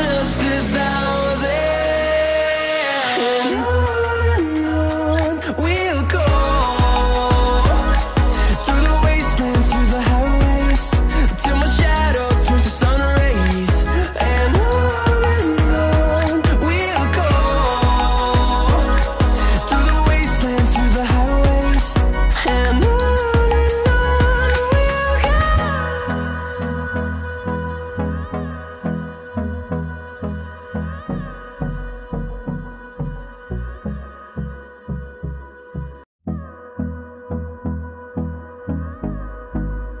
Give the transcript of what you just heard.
(no speech)